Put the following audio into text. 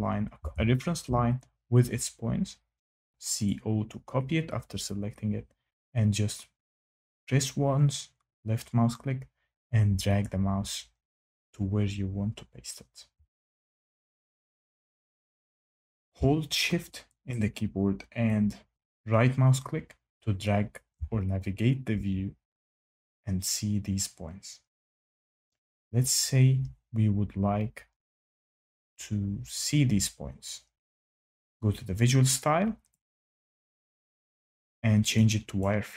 line, a reference line with its points. CO to copy it after selecting it, and just press once, left mouse click, and drag the mouse to where you want to paste it. Hold Shift in the keyboard and right mouse click to drag or navigate the view and see these points. Let's say we would like to see these points. Go to the visual style and change it to wireframe.